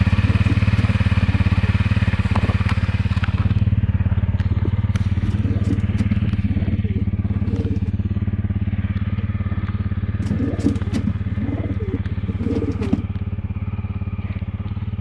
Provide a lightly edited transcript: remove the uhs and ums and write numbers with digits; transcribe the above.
(no speech)